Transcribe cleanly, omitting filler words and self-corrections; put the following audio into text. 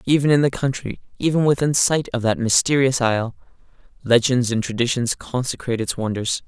even in the country, even within sight of that mysterious isle. Legends and traditions consecrate its wonders.